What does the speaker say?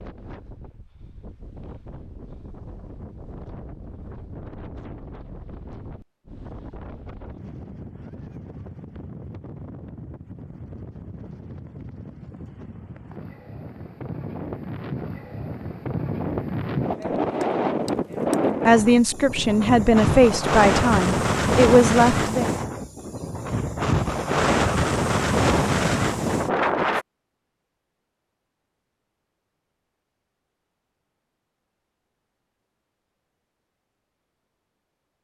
As the inscription had been effaced by time, it was left there.